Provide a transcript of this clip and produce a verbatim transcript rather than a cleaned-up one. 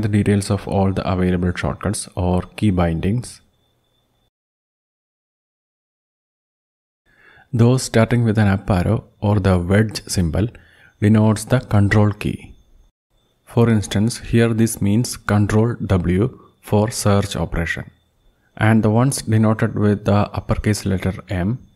the details of all the available shortcuts or key bindings. Those starting with an up arrow or the wedge symbol denotes the control key. For instance, here this means control W for search operation, and the ones denoted with the uppercase letter M